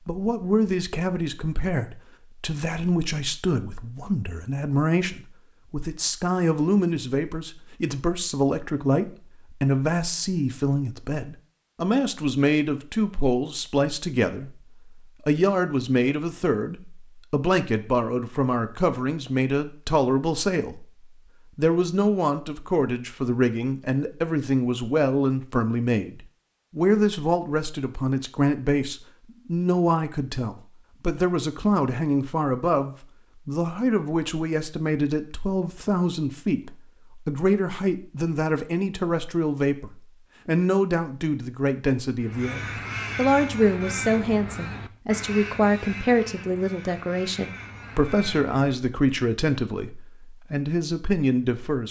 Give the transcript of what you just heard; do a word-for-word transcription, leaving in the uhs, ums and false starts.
But what were these cavities compared to that in which I stood with wonder and admiration, with its sky of luminous vapours, its bursts of electric light, and a vast sea filling its bed? A mast was made of two poles spliced together, a yard was made of a third, a blanket borrowed from our coverings made a tolerable sail. There was no want of cordage for the rigging, and everything was well and firmly made. Where this vault rested upon its granite base, no eye could tell, but there was a cloud hanging far above, the height of which we estimated at twelve thousand feet, a greater height than that of any terrestrial vapor, and no doubt due to the great density of the air. The large room was so handsome as to require comparatively little decoration. Professor eyes the creature attentively, and his opinion differs